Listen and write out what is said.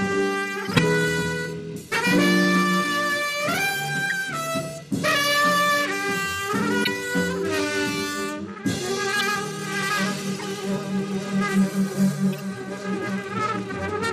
(no speech)